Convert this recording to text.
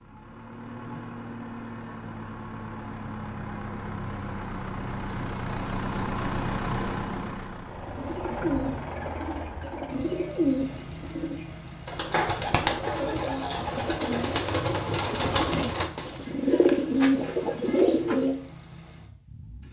(no speech)